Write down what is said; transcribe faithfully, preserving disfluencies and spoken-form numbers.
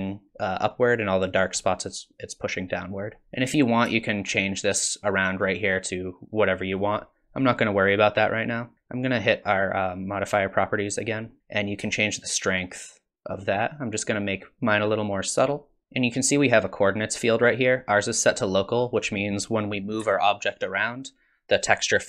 uh, upward, and all the dark spots it's it's pushing downward. And if you want, you can change this around right here to whatever you want. I'm not going to worry about that right now. I'm going to hit our um, modifier properties again, and you can change the strength of that. I'm just going to make mine a little more subtle. And you can see we have a coordinates field right here. Ours is set to local, which means when we move our object around, the texture